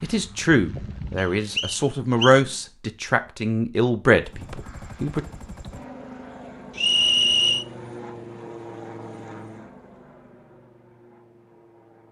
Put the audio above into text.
It is true, there is a sort of morose, detracting, ill-bred people who...